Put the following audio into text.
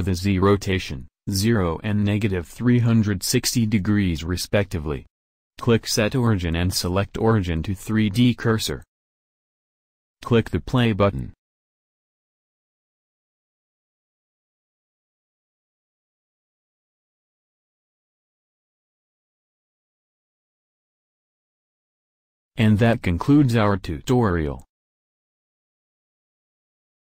the Z rotation, 0 and -360 degrees respectively. Click Set Origin and select Origin to 3D Cursor. Click the play button. And that concludes our tutorial.